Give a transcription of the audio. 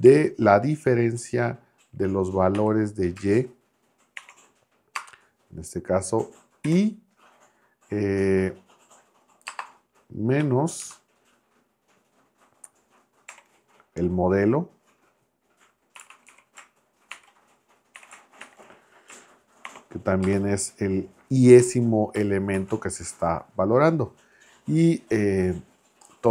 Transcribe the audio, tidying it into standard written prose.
de la diferencia de los valores de Y, en este caso I, menos el modelo que también es el iésimo elemento que se está valorando. Y